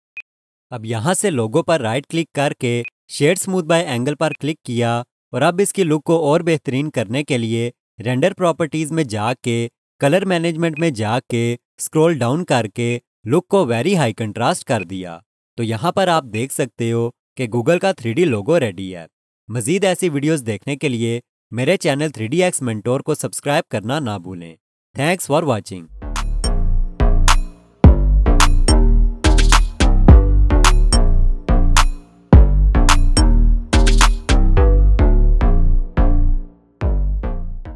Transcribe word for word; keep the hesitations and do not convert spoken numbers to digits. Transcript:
अब यहाँ से लोगो पर राइट क्लिक करके शेड स्मूथ बाय एंगल पर क्लिक किया और अब इसकी लुक को और बेहतरीन करने के लिए रेंडर प्रॉपर्टीज़ में जाके कलर मैनेजमेंट में जाके स्क्रॉल डाउन करके लुक को वेरी हाई कंट्रास्ट कर दिया। तो यहाँ पर आप देख सकते हो कि गूगल का थ्री डी लोगो रेडी है। मज़ीद ऐसी वीडियोस देखने के लिए मेरे channel three D x mentor को सब्सक्राइब करना ना भूलें। Thanks for watching.